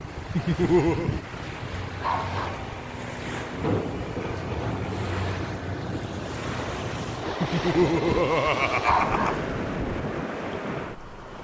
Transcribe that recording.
(no speech)